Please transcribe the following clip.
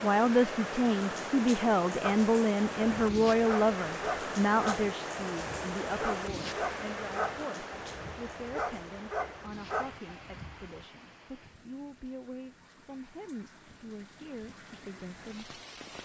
While thus detained, he beheld Anne Boleyn and her royal lover mount their steeds in the upper ward and ride forth with their attendants on a hawking expedition. "But you will be away from him if you are here," he suggested.